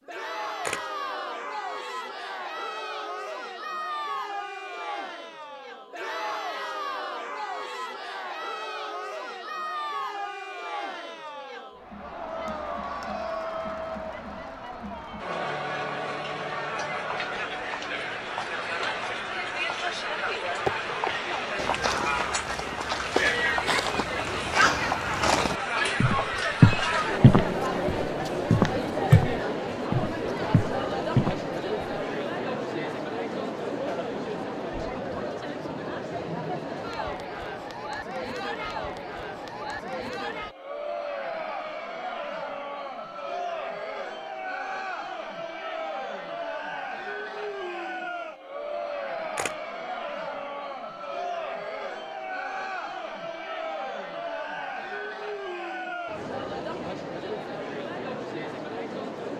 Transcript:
(no speech)